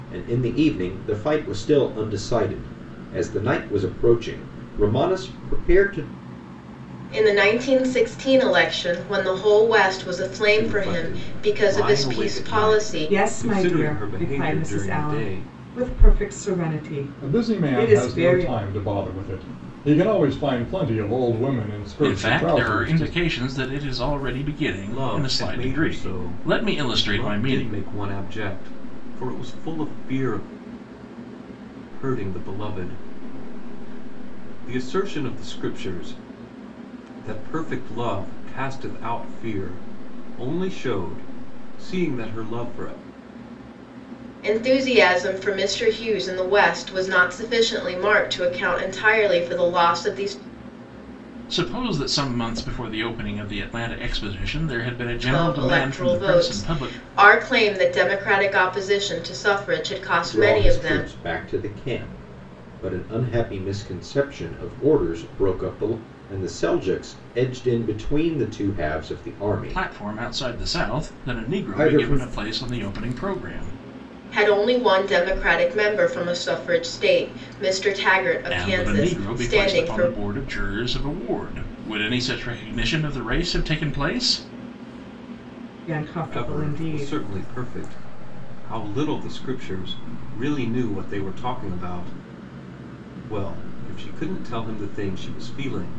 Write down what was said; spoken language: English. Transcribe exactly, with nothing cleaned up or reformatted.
and in the evening the fight was still undecided. As the night was approaching, Romanus prepared to... In the nineteen sixteen election, when the whole West was aflame for him because of his peace policy... Yes, my dear, replied Missus Allen, with perfect serenity. A busy man has no time to bother with it. He can always find plenty of old women in skirts and trousers. In fact, there are indications that it is already beginning in a slight degree. So. Let me illustrate my meaning. Did make one abject, for it was full of fear of hurting the beloved. The assertion of the Scriptures that perfect love casteth out fear only showed, seeing that her love for it. Enthusiasm for Mister Hughes in the West was not sufficiently marked to account entirely for the loss of these... Suppose that some months before the opening of the Atlanta Exposition there had been a general demand from the press and public. Our claim that Democratic opposition to suffrage had cost many of them... back to the camp, but an unhappy misconception of orders broke up the... and the Seljuks edged in between the two halves of the army. Platform outside the South that a Negro be given a place on the opening program. Had only one Democratic member from a suffrage state, Mister Taggart of and Kansas, a Negro be standing placed upon for the board of jurors of a ward. Would any such recognition of the race have taken place? The uncomfortable indeed. Was certainly perfect. How little the Scriptures really knew what they were talking about. Well, if she couldn't tell him the thing she was feeling,